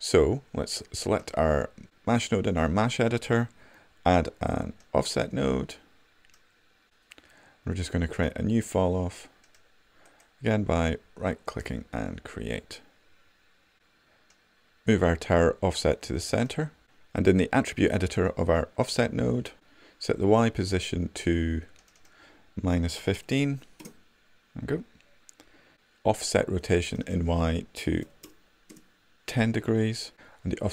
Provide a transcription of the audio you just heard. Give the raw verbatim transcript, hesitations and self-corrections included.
So let's select our Mash node in our Mash editor, add an offset node. We're just going to create a new fall off, again by right clicking and create. Move our tower offset to the center, and in the attribute editor of our offset node, set the Y position to minus fifteen. There we go. Offset rotation in Y to ten degrees, and the offset